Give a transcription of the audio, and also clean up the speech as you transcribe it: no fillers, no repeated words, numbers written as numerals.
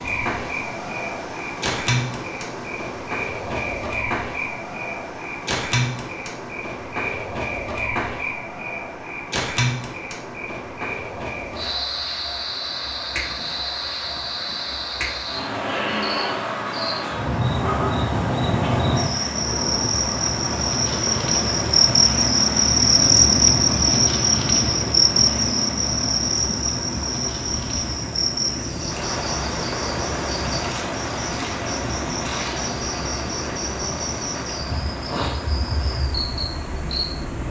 (no speech)